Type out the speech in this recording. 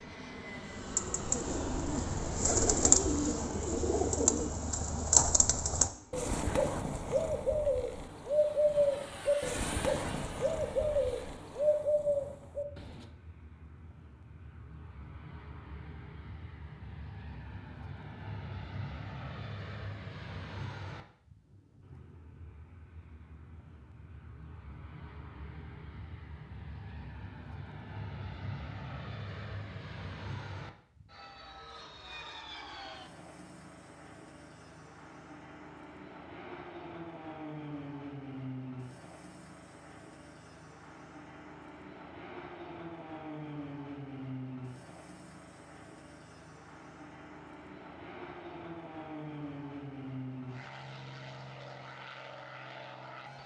(no speech)